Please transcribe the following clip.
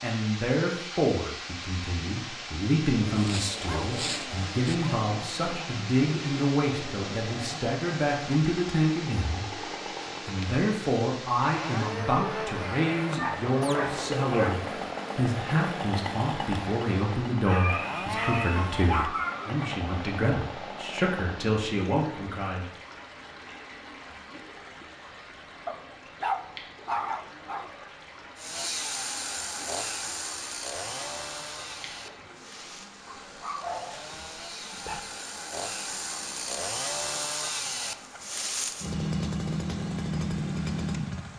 And therefore, he continued, leaping from his stool and giving Bob such a dig in the waistcoat that he staggered back into the tank again, and therefore I am about to raise your salary. His hat was off before he opened the door. His comforter too. Then she went to Gretel, shook her till she awoke, and cried,